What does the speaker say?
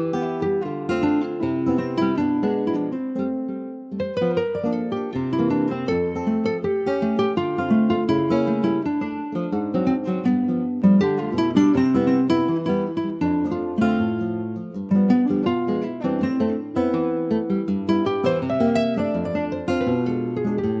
(no speech)